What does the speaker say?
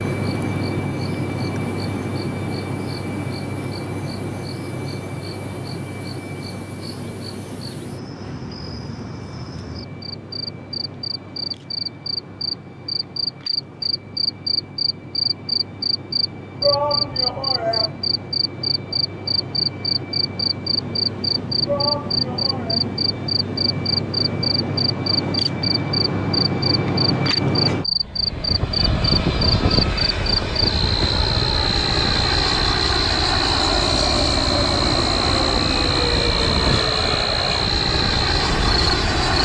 (no speech)